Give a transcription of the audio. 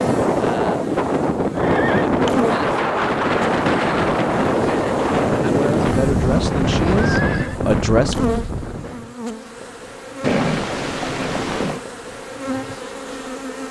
Better dressed than she is? A dress?